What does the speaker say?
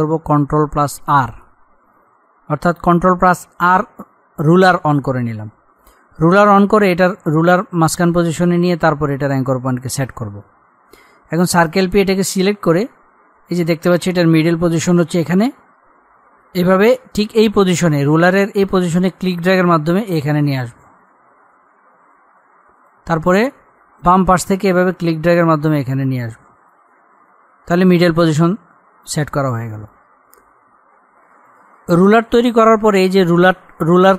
করব control plus আর, অর্থাৎ control plus R ruler on করে নিলাম। রুলার অন করে এটার রুলার মাঝখান পজিশনে নিয়ে তারপর এটার অ্যাঙ্কর পয়েন্টকে সেট করব। এখন সার্কেল পি এটাকে সিলেক্ট করে এই যে দেখতে পাচ্ছি এটার মিডল পজিশন হচ্ছে এখানে, এভাবে ঠিক এই পজিশনে রুলারের এই পজিশনে ক্লিক ড্র্যাগের মাধ্যমে এখানে নিয়ে আসব। তারপরে বাম পাশ থেকে এভাবে ক্লিক ড্র্যাগের মাধ্যমে এখানে নিয়ে আসব। তাহলে মিডল পজিশন সেট করা হয়ে গেল। রুলার তৈরি করার পরে এই যে রুলার